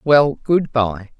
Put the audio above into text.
Well, goodbye.